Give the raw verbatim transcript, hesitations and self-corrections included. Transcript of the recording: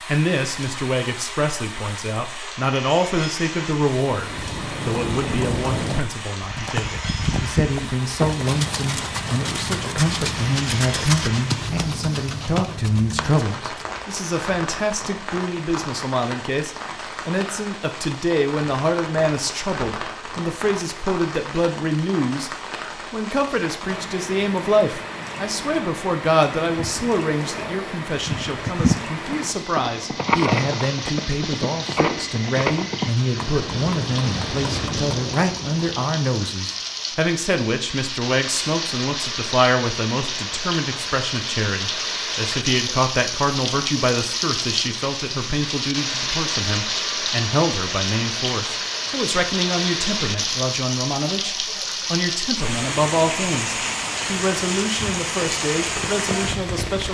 And this, Mister Wegg expressly points out, not at all for the sake of the reward, though it would be a warning principle not to take it. He said he'd been so lonesome, and it was such a comfort for him to have company and somebody to talk to in his troubles. This is a fantastic boony business, O'Malley case, an incident of today when the heart of man is troubled, and the phrase is quoted that blood renews, when comfort is preached as the aim of life. I swear before God that I will so arrange that your confession shall come as a complete surprise. He had had them two papers all fixed and ready, and he had put one of them in place of the other right under our noses. Having said which, Mister Wegg smokes and looks at the fire with the most determined expression of charity, as if he had caught that cardinal virtue by the skirts as she felt it her painful duty to divorce from him, and held her by main force. I was reckoning on your temperament, Rojon Romanovich, on your temperament above all things. Resolution in the first stage, resolution of the special